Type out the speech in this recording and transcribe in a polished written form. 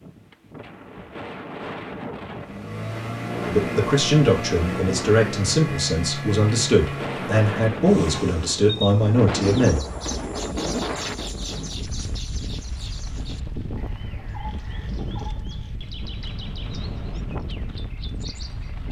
The Christian doctrine, in its direct and simple sense, was understood, and had always been understood by a minority of men.